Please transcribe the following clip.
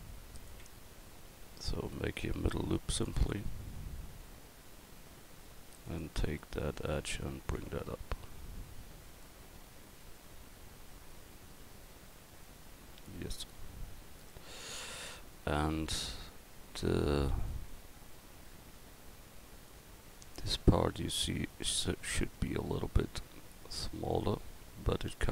So make your middle loop simply, and take that edge and bring that up. Yes. And this part you see should be a little bit smaller, but it